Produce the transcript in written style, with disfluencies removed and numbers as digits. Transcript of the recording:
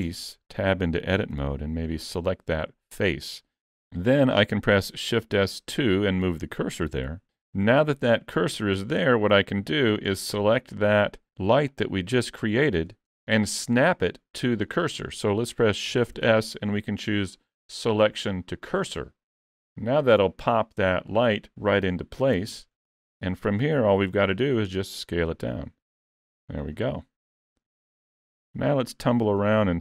piece, tab into edit mode, and maybe select that face. Then I can press Shift S2 and move the cursor there. Now that that cursor is there, what I can do is select that light that we just created and snap it to the cursor. So let's press Shift S and we can choose Selection to Cursor. Now that'll pop that light right into place. And from here, all we've got to do is just scale it down. There we go. Now let's tumble around and